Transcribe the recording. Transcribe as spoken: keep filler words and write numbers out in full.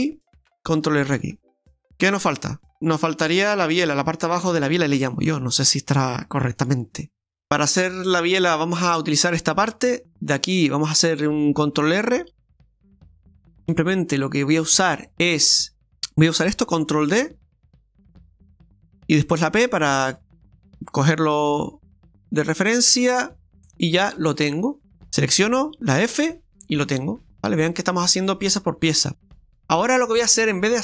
y control R aquí. ¿Qué nos falta? Nos faltaría la biela, la parte de abajo de la biela le llamo yo, no sé si estará correctamente. Para hacer la biela vamos a utilizar esta parte, de aquí vamos a hacer un control R. Simplemente lo que voy a usar es, voy a usar esto, control D. Y después la P para cogerlo de referencia y ya lo tengo. Selecciono la F y lo tengo. Vale, vean que estamos haciendo pieza por pieza. Ahora lo que voy a hacer, en vez de